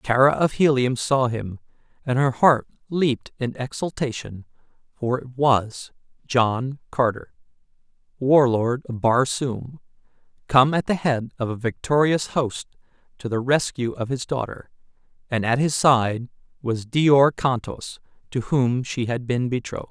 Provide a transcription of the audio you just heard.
Kara of Helium saw him, and her heart leaped in exultation, for it was John Carter, warlord of Barsoom, come at the head of a victorious host to the rescue of his daughter, and at his side was Dior Cantos, to whom she had been betrothed.